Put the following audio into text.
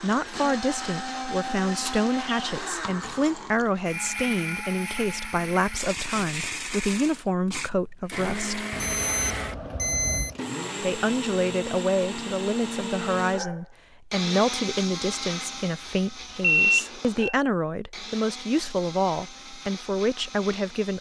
Not far distant were found stone hatchets and flint arrowheads stained and encased by lapse of time with a uniform coat of rust. They undulated away to the limits of the horizon and melted in the distance in a faint haze. Is the aneroid, the most useful of all, and for which I would have given